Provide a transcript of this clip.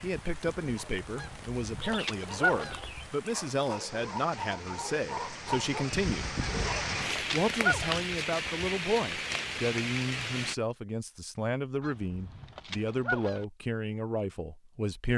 He had picked up a newspaper and was apparently absorbed, but Mrs. Ellis had not had her say, so she continued. Walter was telling me about the little boy, steadying himself against the slant of the ravine. The other below, carrying a rifle, was peering